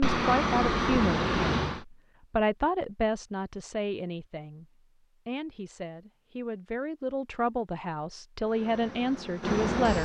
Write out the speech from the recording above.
seems quite out of humor with me. But I thought it best not to say anything. And, he said, he would very little trouble the house till he had an answer to his letter.